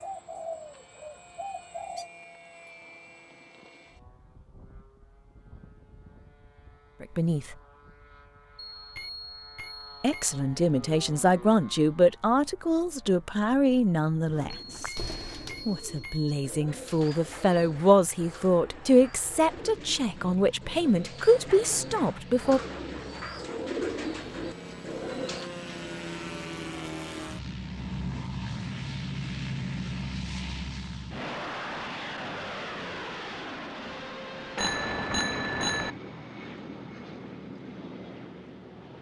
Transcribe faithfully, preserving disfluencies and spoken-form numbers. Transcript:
Beneath. Excellent imitations, I grant you, but articles de Paris nonetheless. What a blazing fool the fellow was, he thought, to accept a cheque on which payment could be stopped before...